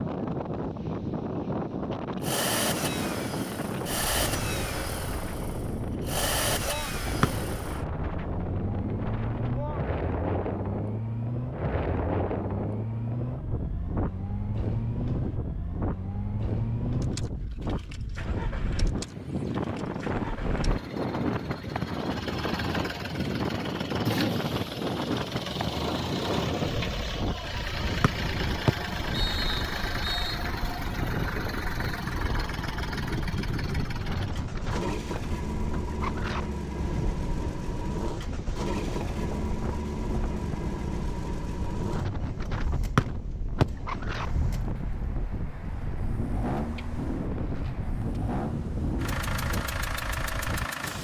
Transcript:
(no speech)